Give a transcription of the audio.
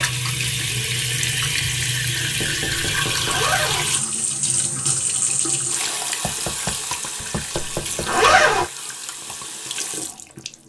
(no speech)